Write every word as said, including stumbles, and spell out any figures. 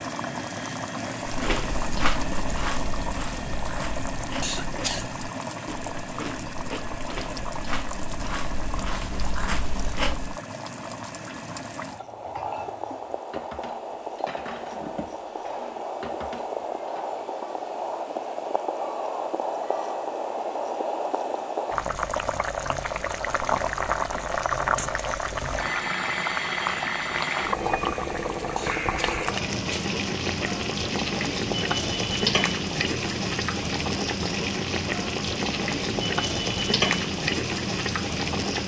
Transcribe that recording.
(no speech)